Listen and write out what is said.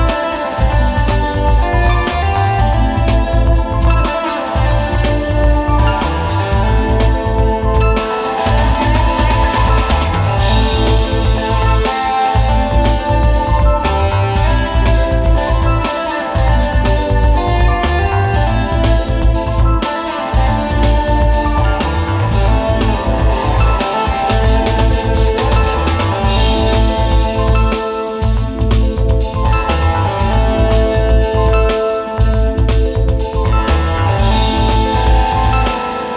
(no speech)